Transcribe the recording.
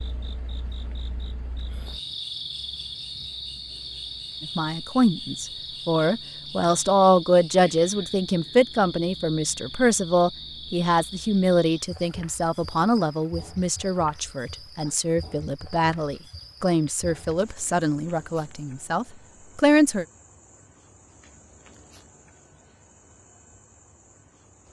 My acquaintance, for, whilst all good judges would think him fit company for Mr. Percival, he has the humility to think himself upon a level with Mr. Rochfort and Sir Philip Baddely," exclaimed Sir Philip, suddenly recollecting himself. Clarence heard.